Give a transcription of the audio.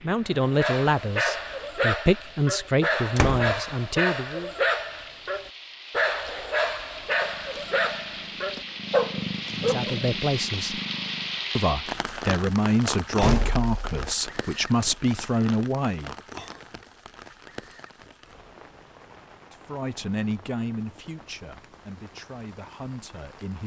Mounted on little ladders, they pick and scrape with knives until the wall... is out of their places. There remains a dry carcass which must be thrown away to frighten any game in future and betray the hunter in his